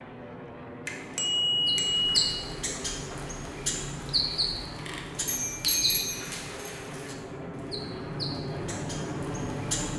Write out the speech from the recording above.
(no speech)